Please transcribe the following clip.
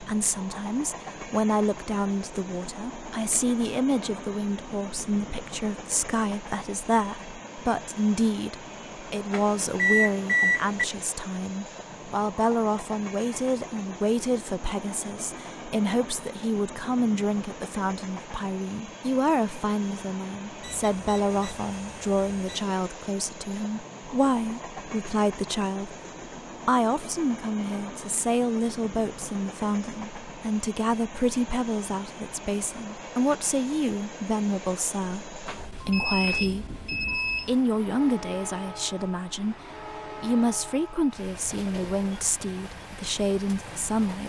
And sometimes, when I look down into the water, I see the image of the winged horse in the picture of the sky that is there. But indeed, it was a weary and anxious time, while Bellerophon waited and waited for Pegasus, in hopes that he would come and drink at the fountain of Pirene. "You are a fine little man," said Bellerophon, drawing the child closer to him. "Why," replied the child, "I often come here to sail little boats in the fountain, and to gather pretty pebbles out of its basin." "And what say you, venerable sir?" inquired he. "In your younger days, I should imagine, you must frequently have seen the winged steed, the shade into the sunlight."